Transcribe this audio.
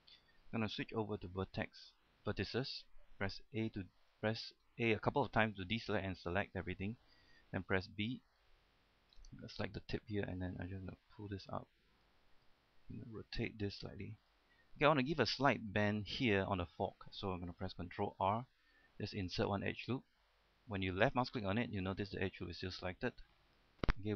I'm going to switch over to vertices. Press A a couple of times to deselect and select everything. Then press B. Select the tip here, and then I'm just going to pull this up. Rotate this slightly. Okay, I want to give a slight bend here on the fork, so I'm going to press Ctrl R. Just insert one edge loop. When you left mouse click on it, you notice the edge loop is still selected. Okay,